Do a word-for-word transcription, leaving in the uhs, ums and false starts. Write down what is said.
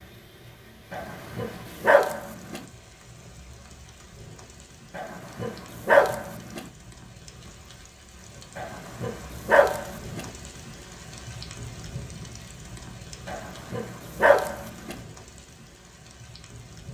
(no speech)